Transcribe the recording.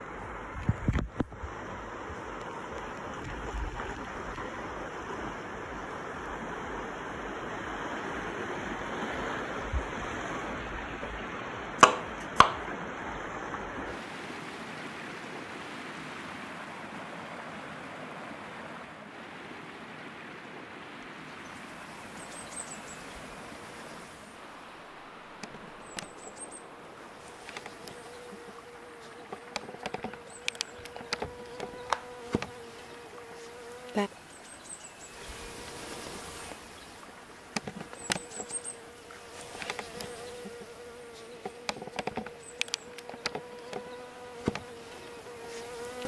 (no speech)